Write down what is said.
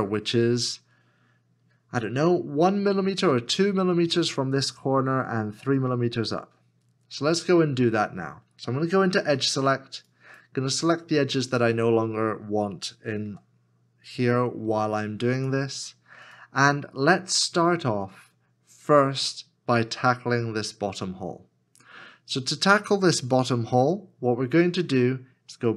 which is, I don't know, 1 millimeter or 2 millimeters from this corner and 3 millimeters up. So let's go and do that now. So I'm going to go into Edge Select. I'm going to select the edges that I no longer want in here while I'm doing this. And let's start off first by tackling this bottom hole. So to tackle this bottom hole, what we're going to do is go